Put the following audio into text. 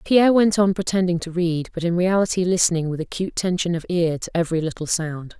Pierre went on pretending to read, but in reality listening with acute tension of ear to every little sound.